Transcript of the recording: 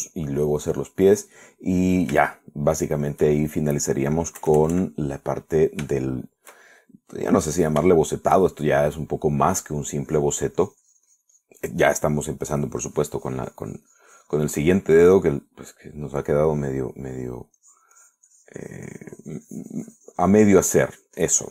y luego hacer los pies y ya, básicamente ahí finalizaríamos con la parte del, ya no sé si llamarle bocetado, esto ya es un poco más que un simple boceto. Ya estamos empezando, por supuesto, con el siguiente dedo que nos ha quedado medio a medio hacer eso.